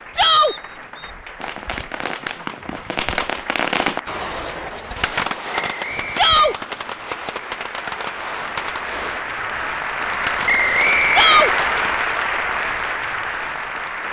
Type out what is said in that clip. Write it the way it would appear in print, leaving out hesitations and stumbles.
No!